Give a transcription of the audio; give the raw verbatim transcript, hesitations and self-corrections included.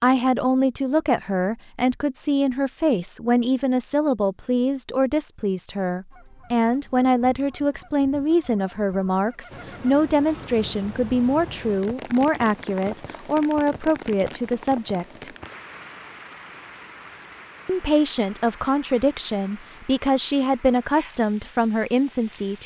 I had only to look at her, and could see in her face when even a syllable pleased or displeased her. And when I led her to explain the reason of her remarks, no demonstration could be more true, more accurate, or more appropriate to the subject. Impatient of contradiction, because she had been accustomed from her infancy